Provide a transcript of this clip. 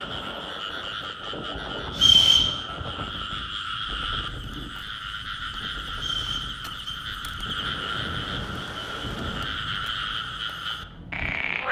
(no speech)